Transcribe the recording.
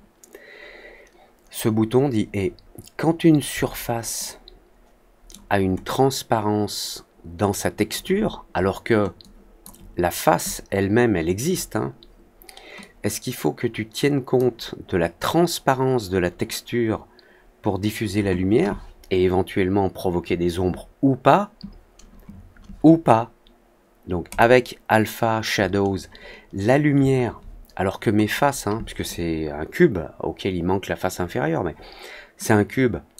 Ce bouton dit « Et ». Quand une surface a une transparence dans sa texture, alors que la face elle-même, elle existe, hein, est-ce qu'il faut que tu tiennes compte de la transparence de la texture pour diffuser la lumière et éventuellement provoquer des ombres ou pas? Donc avec Alpha Shadows, la lumière, alors que mes faces, hein, puisque c'est un cube auquel il manque la face inférieure, mais c'est un cube,